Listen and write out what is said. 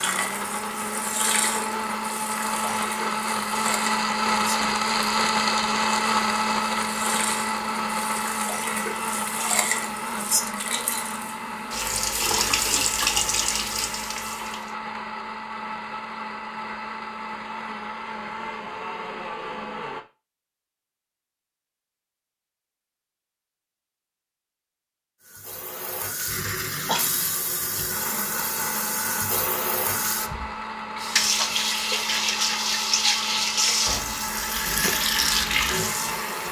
(no speech)